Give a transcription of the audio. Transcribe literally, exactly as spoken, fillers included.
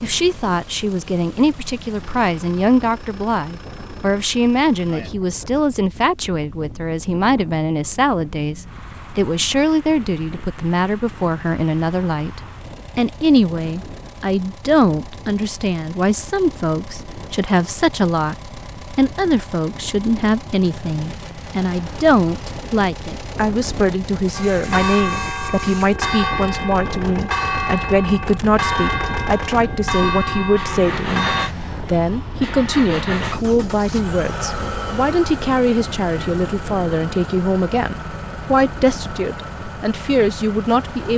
If she thought she was getting any particular prize in young Doctor Blythe, or if she imagined that he was still as infatuated with her as he might have been in his salad days, it was surely their duty to put the matter before her in another light. And anyway, I don't understand why some folks should have such a lot, and other folks shouldn't have anything, and I don't like it. I whispered into his ear my name, that he might speak once more to me, and when he could not speak, I tried to say what he would say to me. Then he continued in cool, biting words. Why didn't he carry his charity a little farther and take you home again? Quite destitute, and fears you would not be able